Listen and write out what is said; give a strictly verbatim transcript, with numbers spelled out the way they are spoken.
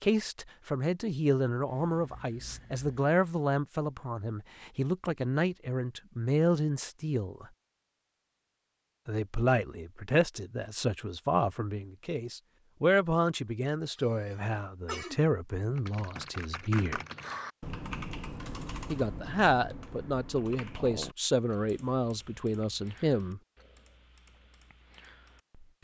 cased from head to heel in an armor of ice. As the glare of the lamp fell upon him, he looked like a knight errant mailed in steel. They politely protested that such was far from being the case, whereupon she began the story of how the Terrapin lost his beard. He got the hat, but not till we had placed seven or eight miles between us and him.